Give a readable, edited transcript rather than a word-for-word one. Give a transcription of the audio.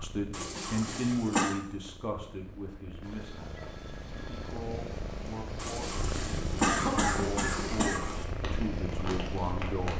and inwardly disgusted with his mishap, Paul worked hard to avoid force to his wigwam door.